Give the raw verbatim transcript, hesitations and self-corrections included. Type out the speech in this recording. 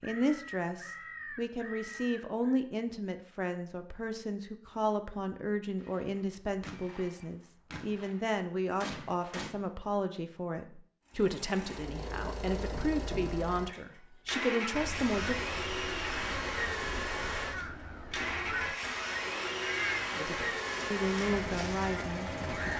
In this dress we can receive only intimate friends or persons who call upon urgent or indispensable business. Even then, we ought to offer some apology for it. She would attempt it anyhow, and if it proved to be beyond her, she could entrust the more difficult to be removed on rising.